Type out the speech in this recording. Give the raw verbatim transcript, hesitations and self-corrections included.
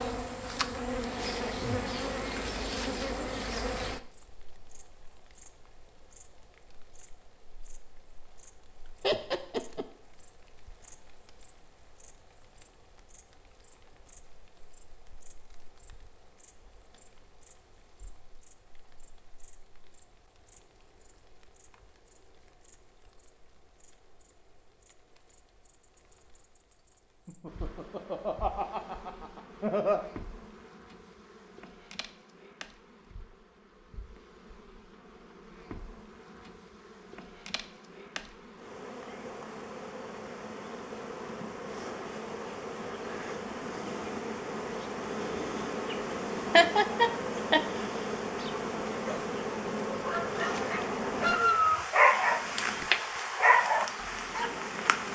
(no speech)